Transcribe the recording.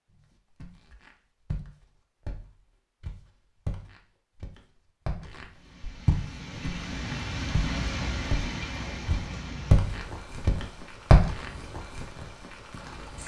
(no speech)